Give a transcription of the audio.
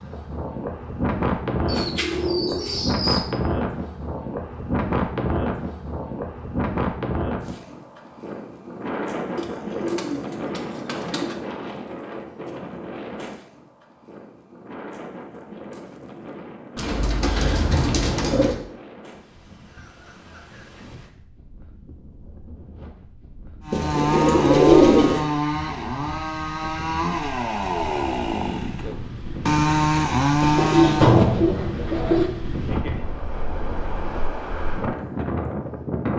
(no speech)